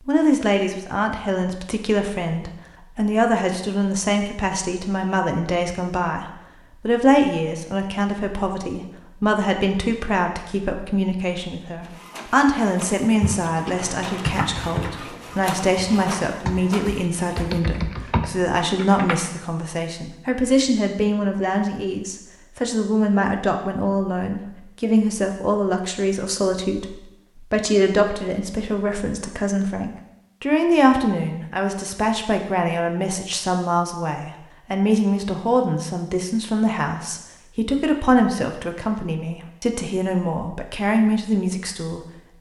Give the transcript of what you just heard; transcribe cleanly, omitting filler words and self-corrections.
One of these ladies was Aunt Helen's particular friend, and the other had stood in the same capacity to my mother in days gone by. But of late years, on account of her poverty, Mother had been too proud to keep up communication with her. Aunt Helen sent me inside lest I should catch cold, and I stationed myself immediately inside the window, so that I should not miss the conversation. Her position had been one of lounging ease, such as a woman might adopt when all alone, giving herself all the luxuries of solitude, but she had adopted it in special reference to Cousin Frank. During the afternoon, I was dispatched by Granny on a message some miles away, and meeting Mr. Hawdon some distance from the house, he took it upon himself to accompany me. I said to hear no more, but carrying me to the music stool,